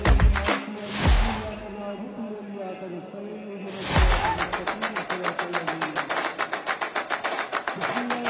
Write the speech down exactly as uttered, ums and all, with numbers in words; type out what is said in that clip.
(no speech)